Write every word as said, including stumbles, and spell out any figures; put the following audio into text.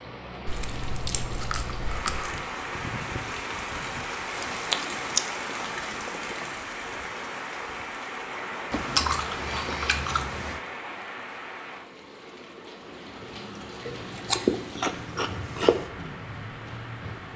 (no speech)